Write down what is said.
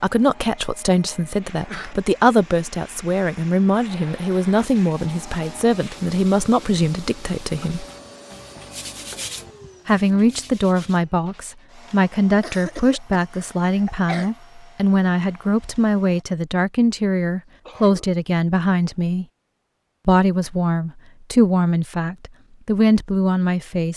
I could not catch what Stangerson said to that, but the other burst out swearing and reminded him that he was nothing more than his paid servant and that he must not presume to dictate to him. Having reached the door of my box, my conductor pushed back the sliding panel, and when I had groped my way to the dark interior, closed it again behind me. The body was warm, too warm in fact. The wind blew on my face